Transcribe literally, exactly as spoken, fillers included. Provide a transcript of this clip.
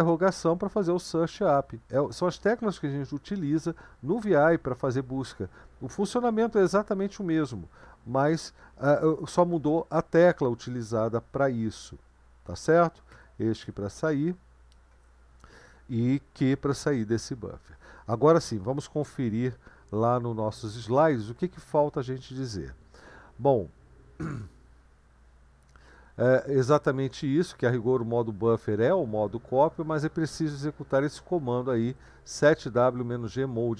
interrogação para fazer o search up. É, são as teclas que a gente utiliza no V I para fazer busca. O funcionamento é exatamente o mesmo, mas uh, só mudou a tecla utilizada para isso. Tá certo? Este aqui para sair e que para sair desse buffer. Agora sim, vamos conferir lá nos nossos slides o que, que falta a gente dizer. Bom, é exatamente isso, que a rigor o modo buffer é o modo cópia, mas é preciso executar esse comando aí, set w-g mode